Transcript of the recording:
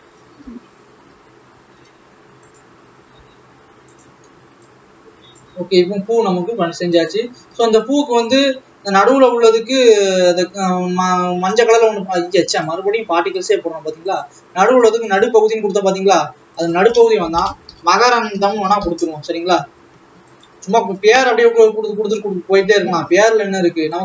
Okay, இப்போ பூ நமக்கு செஞ்சாச்சு. ஸோ அந்த பூக்கு வந்து நடுவில் உள்ளதுக்கு மஞ்சள் கலரில் ஒன்று வச்சா மறுபடியும் பார்ட்டிகல்ஸே போடணும் பார்த்தீங்களா. நடுவில் உள்ளதுக்கு நடுப்பகுதின்னு கொடுத்தா பார்த்தீங்களா, அது நடுப்பகுதி வந்தால் மகரந்தம் வேணால் கொடுத்துருவோம். சரிங்களா, சும்மா பேர் அப்படியே கொடுத்துட்டு போயிட்டே இருக்கலாம். பேரில் என்ன இருக்குது,